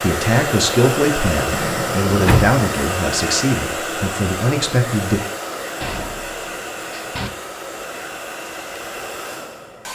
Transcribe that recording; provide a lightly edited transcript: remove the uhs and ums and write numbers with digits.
The attack was skillfully planned and would undoubtedly have succeeded but for the unexpected